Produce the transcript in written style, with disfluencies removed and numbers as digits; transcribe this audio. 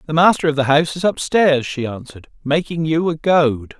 "The master of the house is upstairs," she answered, "making you a goad."